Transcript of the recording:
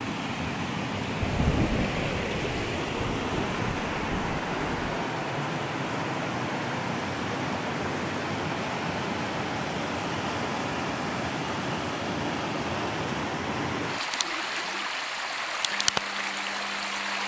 (no speech)